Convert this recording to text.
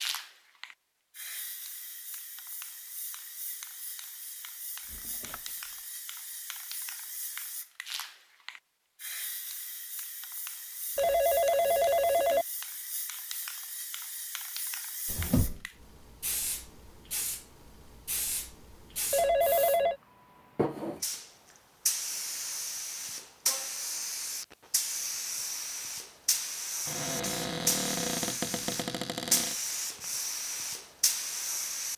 (no speech)